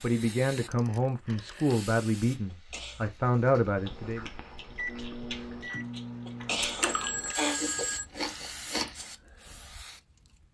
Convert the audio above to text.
but he began to come home from school badly beaten. I found out about it today.